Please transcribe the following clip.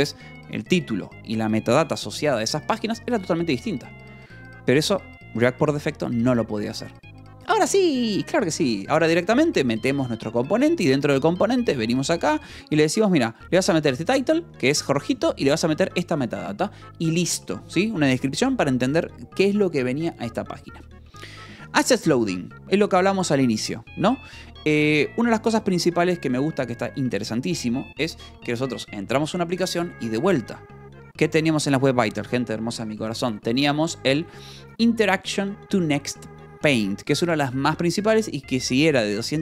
el título y la metadata asociada a esas páginas era totalmente distinta. Pero eso React por defecto no lo podía hacer. Ahora sí, claro que sí. Ahora directamente metemos nuestro componente y dentro del componente venimos acá y le decimos, mira, le vas a meter este title, que es Jorgito, y le vas a meter esta metadata. Y listo, ¿sí? Una descripción para entender qué es lo que venía a esta página. Assets Loading, es lo que hablamos al inicio, ¿no? Una de las cosas principales que me gusta, que está interesantísimo, es que nosotros entramos a una aplicación y de vuelta. ¿Qué teníamos en la Web Vitals, gente hermosa de mi corazón? Teníamos el Interaction to Next Paint, que es una de las más principales y que si era de 200